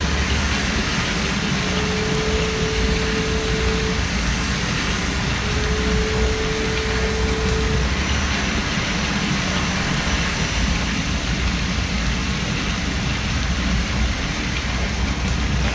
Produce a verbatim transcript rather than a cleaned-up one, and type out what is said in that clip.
(no speech)